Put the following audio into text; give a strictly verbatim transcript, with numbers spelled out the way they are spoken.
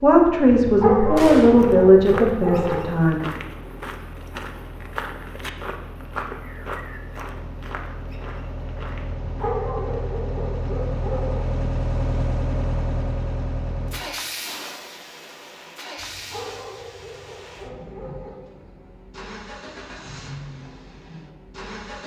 Wild Trace was a poor little village at the best of times.